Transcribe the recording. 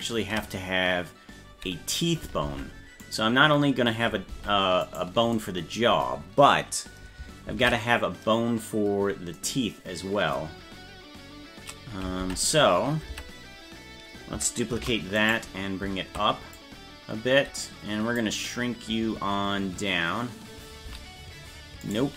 actually have to have a teeth bone. So I'm not only going to have a bone for the jaw, but I've got to have a bone for the teeth as well. So let's duplicate that and bring it up a bit, and we're going to shrink you on down. Nope.